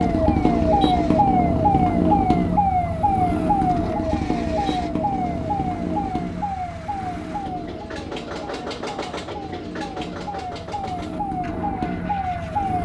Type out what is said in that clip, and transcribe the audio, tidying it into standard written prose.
(no speech)